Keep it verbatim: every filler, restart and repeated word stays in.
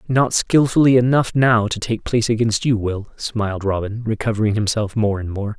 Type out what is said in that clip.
Not skillfully enough now to take place against you, Will, smiled Robin, recovering himself more and more.